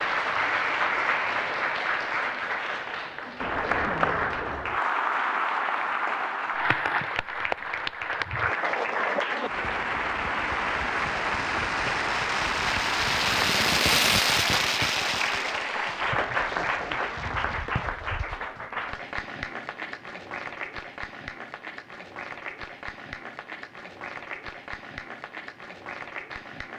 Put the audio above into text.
(no speech)